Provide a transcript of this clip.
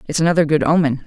It's another good omen.